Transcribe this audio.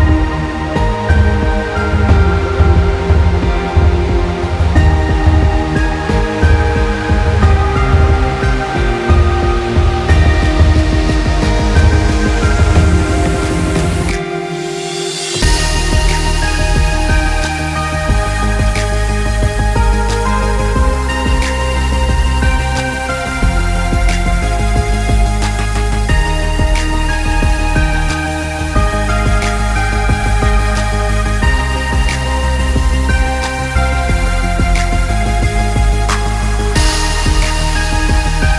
(no speech)